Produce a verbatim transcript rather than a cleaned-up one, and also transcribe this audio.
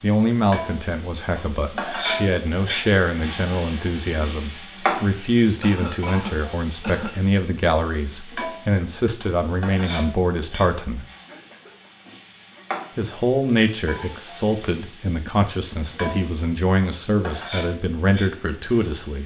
The only malcontent was Hecabutt. He had no share in the general enthusiasm, refused even to enter or inspect any of the galleries, and insisted on remaining on board his tartan. His whole nature exulted in the consciousness that he was enjoying a service that had been rendered gratuitously.